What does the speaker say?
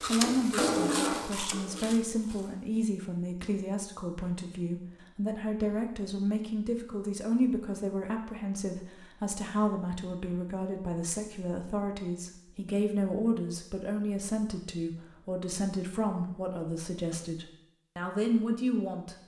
Alignment question is very simple and easy from the ecclesiastical point of view, and that her directors were making difficulties only because they were apprehensive as to how the matter would be regarded by the secular authorities. He gave no orders, but only assented to, or dissented from, what others suggested. "Now then, what do you want?"